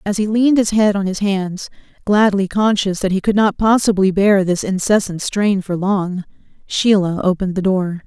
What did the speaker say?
as he leaned his head on his hands, gladly conscious that he could not possibly bear this incessant strain for long. Sheila opened the door.